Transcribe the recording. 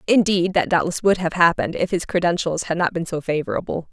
Indeed, that doubtless would have happened if his credentials had not been so favorable.